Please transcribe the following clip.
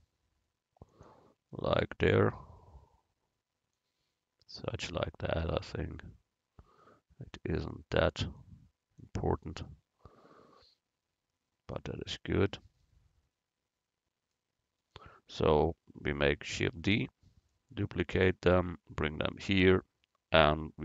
like there, such like that. I think it isn't that important, but that is good. So we make Shift D, duplicate them, bring them here, and